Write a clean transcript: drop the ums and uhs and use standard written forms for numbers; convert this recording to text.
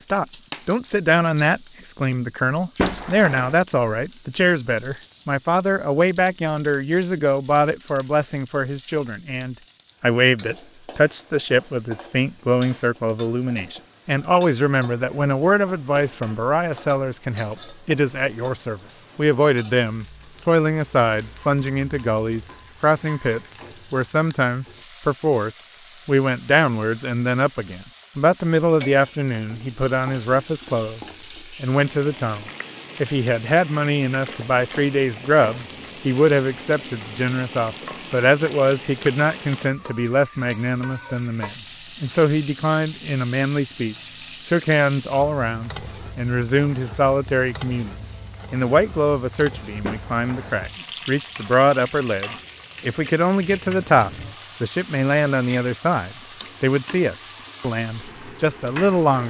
"Stop! Don't sit down on that!" exclaimed the colonel. "There now, that's all right. The chair's better. My father, away back yonder, years ago, bought it for a blessing for his children, and—" I waved it, touched the ship with its faint glowing circle of illumination. "And always remember that when a word of advice from Beriah Sellers can help, it is at your service." We avoided them, toiling aside, plunging into gullies, crossing pits, where sometimes, perforce, we went downwards and then up again. About the middle of the afternoon he put on his roughest clothes and went to the tongue. If he had had money enough to buy 3 days' grub, he would have accepted the generous offer. But as it was, he could not consent to be less magnanimous than the men, and so he declined in a manly speech, shook hands all around, and resumed his solitary communings. In the white glow of a search beam we climbed the crack, reached the broad upper ledge. If we could only get to the top! The ship may land on the other side. They would see us. Land. Just a little longer.